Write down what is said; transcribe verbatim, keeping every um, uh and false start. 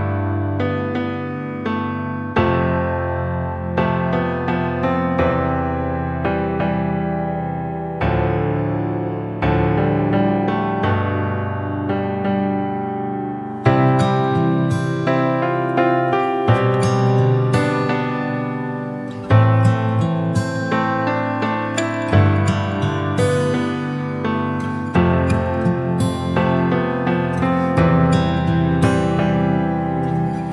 (no speech)